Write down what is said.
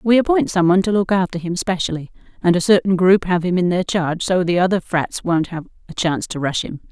We appoint someone to look after him specially, and a certain group have him in their charge so the other frats won't have a chance to rush him.